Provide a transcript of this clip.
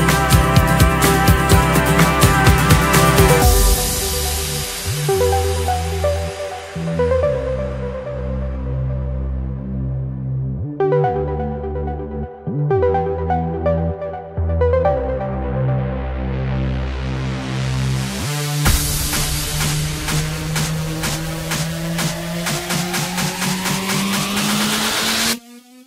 (no speech)